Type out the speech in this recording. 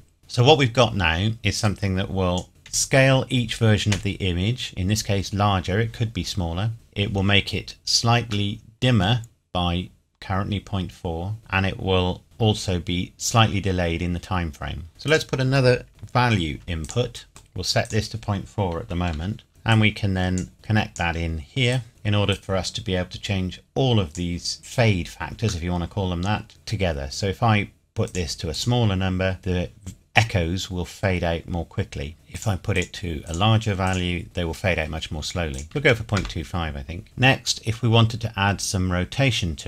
So what we've got now is something that will scale each version of the image, in this case larger, it could be smaller. It will make it slightly dimmer by currently 0.4, and it will also be slightly delayed in the time frame. So let's put another value input. We'll set this to 0.4 at the moment, and we can then connect that in here in order for us to be able to change all of these fade factors, if you want to call them that, together. So if I put this to a smaller number, the echoes will fade out more quickly. If I put it to a larger value, they will fade out much more slowly. We'll go for 0.25, I think. Next, if we wanted to add some rotation to